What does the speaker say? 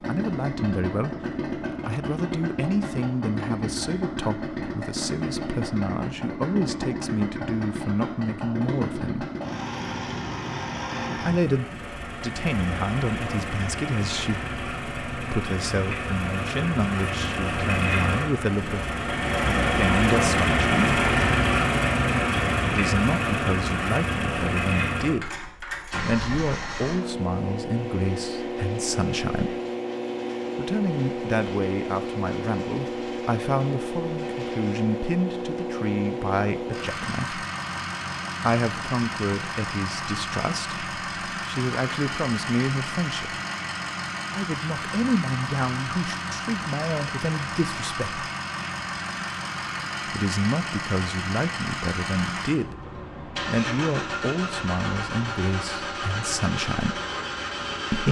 I never liked him very well. I had rather do anything than have a sober talk with a serious personage who always takes me to do for not making more of him. I laid a detaining hand on Etty's basket as she put herself in motion, on which she turned round with a look of pained astonishment. "It is not because you like me better than you did, and you are all smiles and grace and sunshine." Returning that way after my ramble, I found the following conclusion pinned to the tree by a jackknife. I have conquered Etty's distrust. She has actually promised me her friendship. I would knock any man down who should treat my aunt with any disrespect. It is not because you like me better than you did, and you are all smiles and grace and sunshine.